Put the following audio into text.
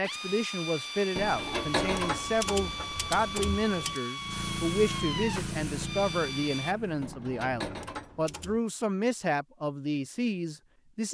expedition was fitted out, containing several godly ministers who wished to visit and discover the inhabitants of the island. But through some mishap of the seas, this